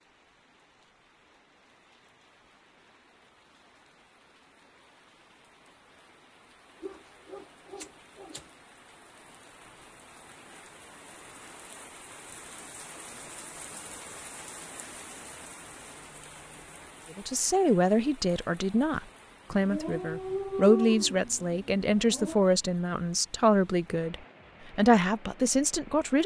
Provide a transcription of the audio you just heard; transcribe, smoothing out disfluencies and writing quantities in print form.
To say whether he did or did not. Klamath River. Road leaves Rhett's Lake and enters the forest and mountains, tolerably good. And I have but this instant got rid